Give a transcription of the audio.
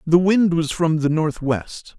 The wind was from the northwest.